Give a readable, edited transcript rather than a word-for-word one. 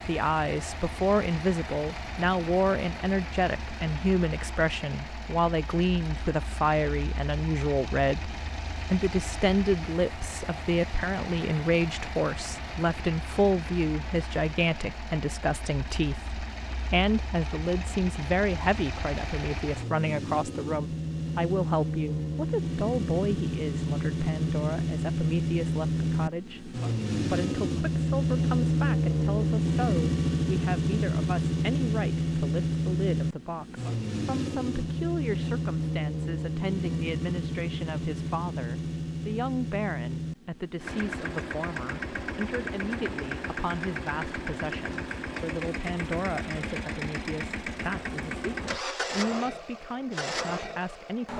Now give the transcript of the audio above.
The eyes, before invisible, now wore an energetic and human expression, while they gleamed with a fiery and unusual red, and the distended lips of the apparently enraged horse left in full view his gigantic and disgusting teeth. And, as the lid seems very heavy, cried Epimetheus, running across the room, I will help you. What a dull boy he is, muttered Pandora, as Epimetheus left the cottage. But until Quicksilver comes back and tells us so, we have neither of us any right to lift the lid of the box. From some peculiar circumstances attending the administration of his father, the young Baron, at the decease of the former, entered immediately upon his vast possessions. For little Pandora, answered Epimetheus, that is a secret, and you must be kind enough not to ask any questions.